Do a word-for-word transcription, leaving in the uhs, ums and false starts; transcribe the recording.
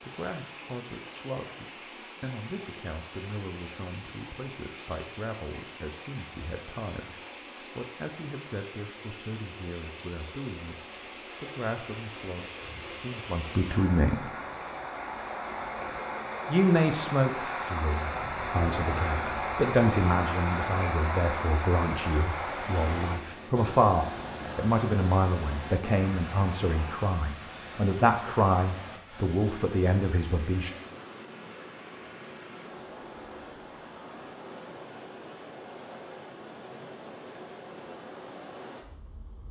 The grass hardly swelled, and on this account the miller was going to replace it by gravel as soon as he had time. But as he had said this with native airs without doing it, the grass and the slugs seemed likely to remain. "You may smoke through," answered the cat, "but don't imagine that I will therefore grant you your life." From afar, it might have been a mile away, there came an answering cry, and at that cry the wolf at the end of his babiche